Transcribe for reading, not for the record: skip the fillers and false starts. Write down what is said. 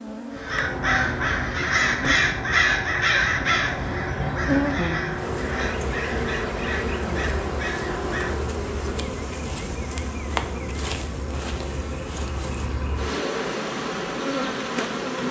Mhm.